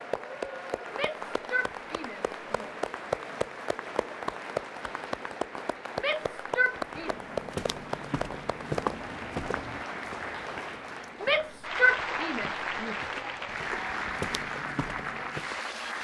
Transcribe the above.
(no speech)